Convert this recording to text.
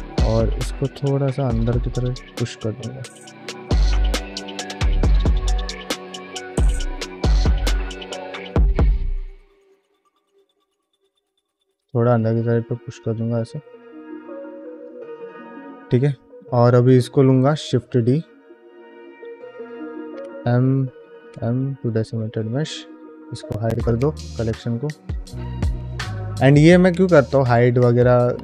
और इसको थोड़ा सा अंदर की तरफ पुश कर दूँगा। थोड़ा अंदर की तरफ पे पुश कर दूंगा ऐसे, ठीक है। और अभी इसको लूँगा shift D, M to decimated mesh, इसको हाइड कर दो कलेक्शन को। एंड ये मैं क्यों करता हूँ हाइड वगैरह